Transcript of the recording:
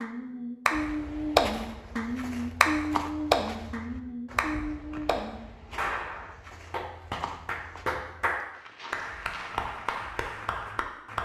(no speech)